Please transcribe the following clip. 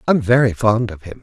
I'm very fond of him.